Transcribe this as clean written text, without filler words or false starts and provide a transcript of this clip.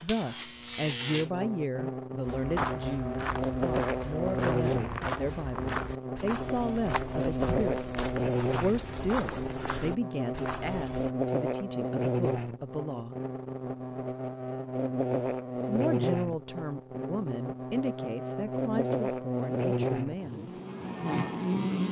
Thus, as year by year the learned Jews thought more of the letters of their Bible, they saw less of its spirit. Worse still, they began to add to the teaching of the books of the law. The more general term "woman" indicates that Christ was born a true man.